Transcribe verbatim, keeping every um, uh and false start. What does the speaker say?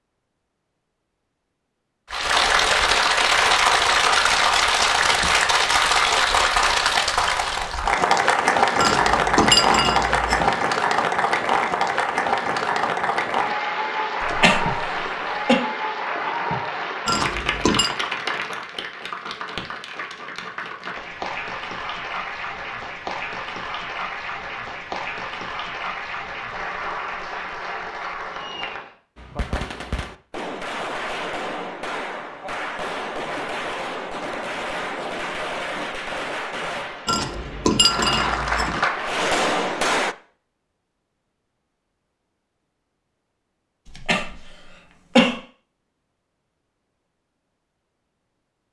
(no speech)